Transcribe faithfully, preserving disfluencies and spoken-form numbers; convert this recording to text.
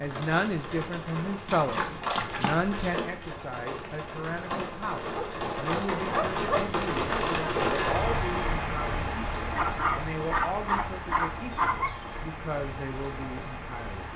as none is different from his fellows. None can exercise a tyrannical power. Men will be perfectly free, for they will all be in competition, and they will all be perfectly equal, because they will be entirely